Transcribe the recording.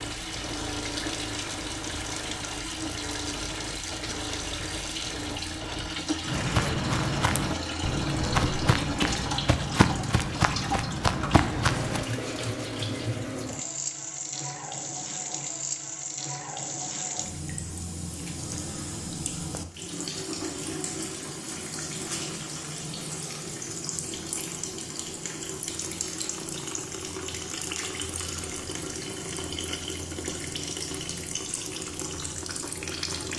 (no speech)